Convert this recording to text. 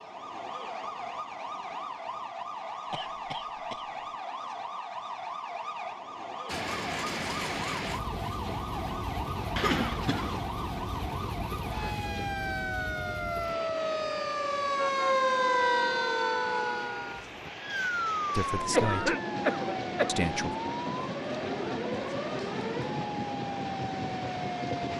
For this night, substantial.